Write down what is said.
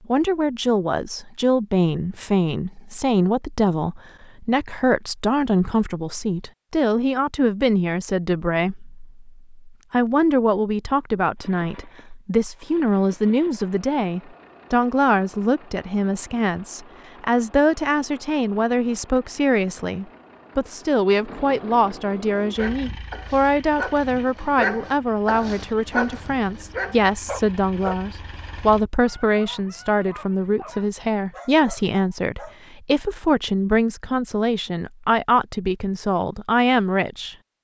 Wonder where Jill was. Jill Bayne, sane, what the devil. Neck hurts, darned uncomfortable seat. Still, he ought to have been here, said Debray. I wonder what will be talked about tonight. This funeral is the news of the day. Danglars looked at him askance, as though to ascertain whether he spoke seriously. But still we have quite lost our dear Eugénie, for I doubt whether her pride will ever allow her to return to France. Yes, said Danglars, while the perspiration started from the roots of his hair. Yes, he answered. If a fortune brings consolation, I ought to be consoled. I am rich.